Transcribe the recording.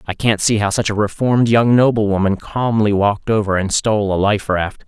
I can't see how such a reformed young noblewoman calmly walked over and stole a life raft.